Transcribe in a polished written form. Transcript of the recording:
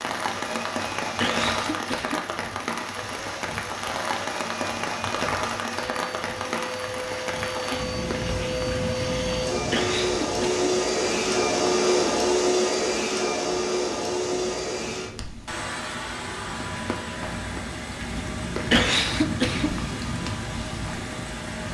(no speech)